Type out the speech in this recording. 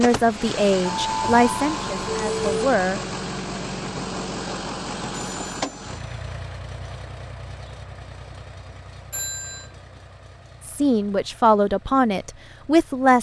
of the age, licentious as they were, scene which followed upon it, with less